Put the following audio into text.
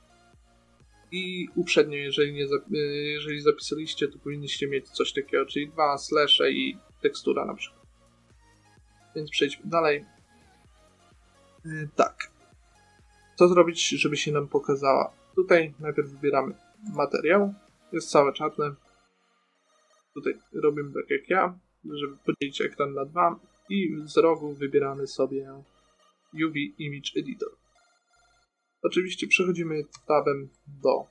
I uprzednio, jeżeli zapisaliście, to powinniście mieć coś takiego, czyli 2 slasze i tekstura na przykład. Więc przejdźmy dalej. Tak. Co zrobić, żeby się nam pokazała? Tutaj najpierw wybieramy materiał. Jest całe czarne. Tutaj robimy tak jak ja, żeby podzielić ekran na 2 i z rogu wybieramy sobie UV Image Editor. Oczywiście przechodzimy tabem do